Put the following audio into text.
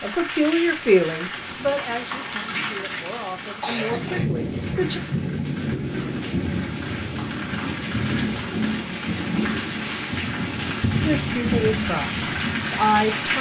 a peculiar feeling, but as you come to it more often and more quickly, this pupil will cry. The eyes